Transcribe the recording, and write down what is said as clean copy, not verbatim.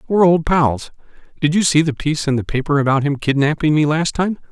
We're old pals. Did you see the piece in the paper about him kidnapping me last time?